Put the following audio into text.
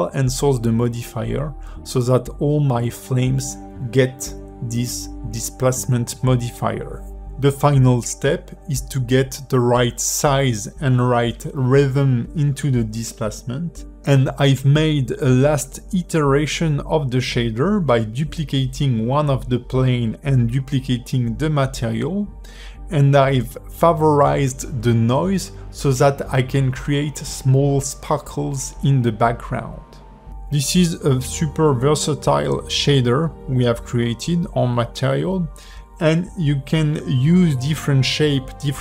and source the modifier so that all my flames get this displacement modifier. The final step is to get the right size and right rhythm into the displacement, and I've made a last iteration of the shader by duplicating one of the plane and duplicating the material, and I've favorized the noise so that I can create small sparkles in the background. This is a super versatile shader we have created on material, and you can use different shape, different